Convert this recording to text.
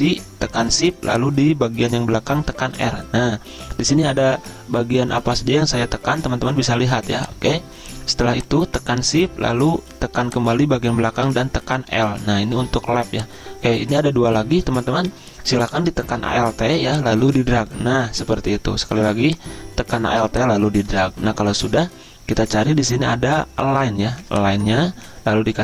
ditekan shift, lalu di bagian yang belakang tekan R. Nah, di sini ada bagian apa saja yang saya tekan, teman-teman bisa lihat ya. Oke. Setelah itu tekan shift, lalu tekan kembali bagian belakang dan tekan L. Nah, ini untuk lap ya. Oke, ini ada 2 lagi, teman-teman. Silakan ditekan ALT ya, lalu di drag. Nah, seperti itu. Sekali lagi tekan ALT lalu di drag. Nah, kalau sudah, kita cari di sini ada align ya, align-nya, lalu dikasih